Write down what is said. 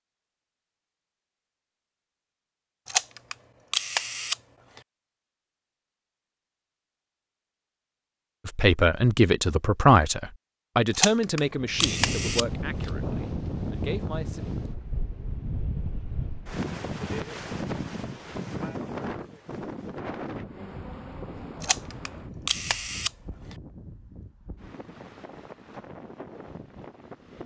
of paper and give it to the proprietor. I determined to make a machine that would work accurately and gave my assistant.